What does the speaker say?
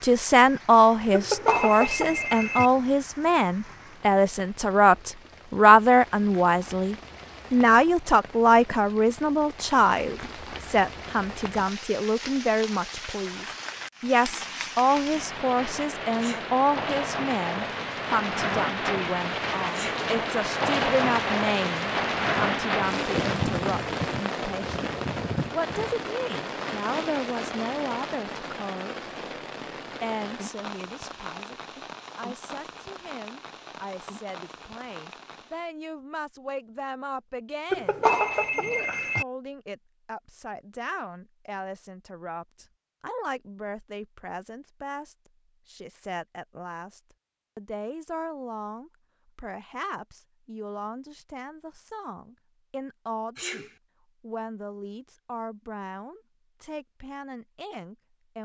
to send all his horses and all his men," Alice interrupted, rather unwisely. "Now you talk like a reasonable child," said Humpty Dumpty, looking very much pleased. "Yes, all his horses and all his men," Humpty Dumpty went on. "It's a stupid enough name," Humpty Dumpty interrupted impatiently. "What does it mean?" "Well, there was no other to call it, and so he despised it. I said to him, I said it plain, 'Then you must wake them up again.'" "You were holding it upside down," Alice interrupted. "I like birthday presents best," she said at last. "The days are long, perhaps you'll understand the song. In autumn, when the leaves are brown, take pen and ink, and